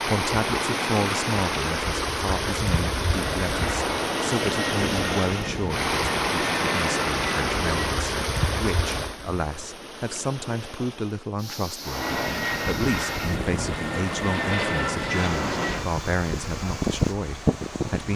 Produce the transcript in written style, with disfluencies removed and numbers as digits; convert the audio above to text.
On tablets of flawless marble let us carve his name with deep letters, so that it may be well ensured against the fugitive east of the French memories, which, alas, have sometimes proved a little untrustworthy. At least, in face of the age-long influence of Germany, barbarians have not destroyed, had been